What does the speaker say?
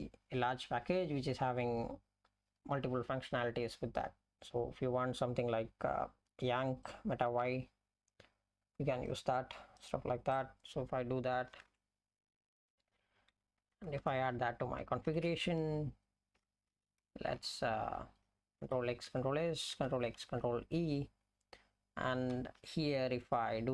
a large package which is having multiple functionalities with that. So if you want something like Yank MetaY, you can use that, stuff like that. So if I do that, and if I add that to my configuration, let's Control X, Control S, Control X, Control E, and here if I do